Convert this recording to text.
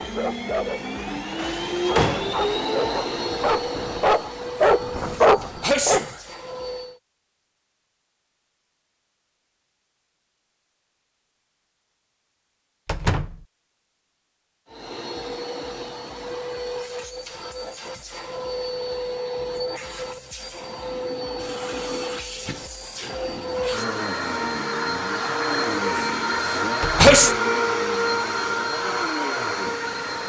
(no speech)